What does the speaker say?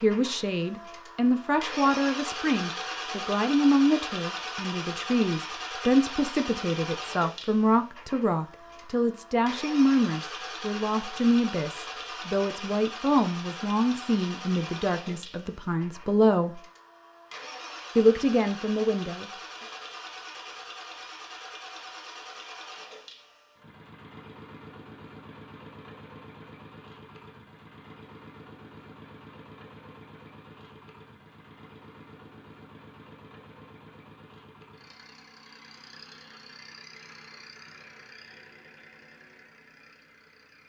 Here was shade and the fresh water of a spring that, gliding among the turf under the trees, thence precipitated itself from rock to rock till its dashing murmurs were lost in the abyss, though its white foam was long seen amid the darkness of the pines below. He looked again from the window.